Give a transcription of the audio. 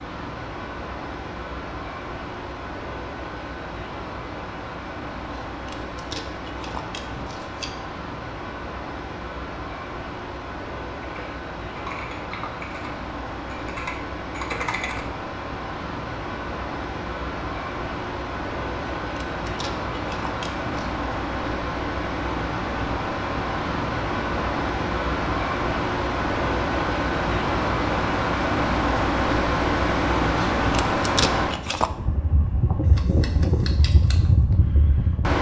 (no speech)